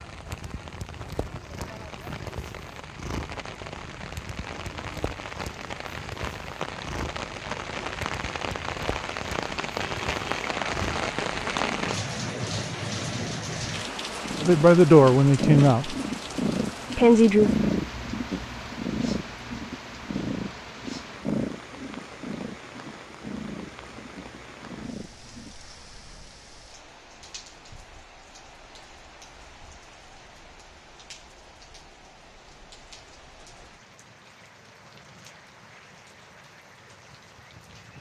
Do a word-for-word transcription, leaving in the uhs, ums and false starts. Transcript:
Right by the door when they came out. Pansy Drew.